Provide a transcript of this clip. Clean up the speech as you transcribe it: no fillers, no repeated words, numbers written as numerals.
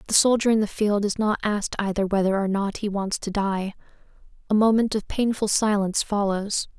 The soldier in the field is not asked either whether or not he wants to die. A moment of painful silence follows.